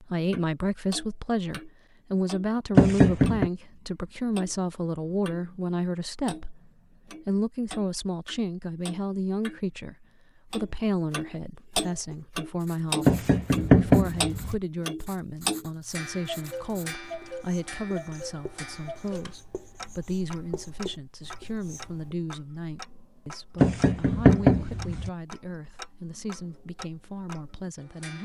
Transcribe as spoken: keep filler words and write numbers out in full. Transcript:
I ate my breakfast with pleasure, and was about to remove a plank to procure myself a little water when I heard a step, and looking through a small chink I beheld a young creature, with a pail on her head, passing before my hall. Before I had quitted your apartment on a sensation of cold, I had covered myself with some clothes, but these were insufficient to secure me from the dews of night. But a high wind quickly dried the earth, and the season became far more pleasant than in